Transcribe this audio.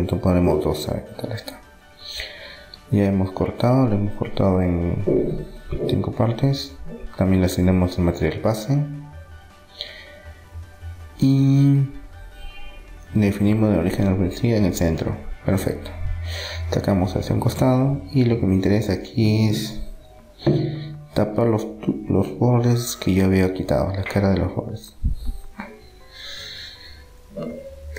Ponemos 12, a ver qué tal está. Ya hemos cortado, lo hemos cortado en 5 partes. También le asignamos el material base y definimos el origen de la geometría en el centro. Perfecto. Sacamos hacia un costado y lo que me interesa aquí es tapar los bordes que yo había quitado, la cara de los bordes.